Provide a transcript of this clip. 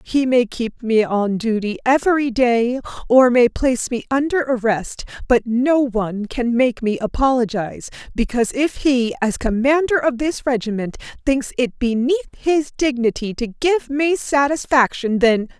He may keep me on duty every day or may place me under arrest, but no one can make me apologize, because if he, as commander of this regiment, thinks it beneath his dignity to give me satisfaction, then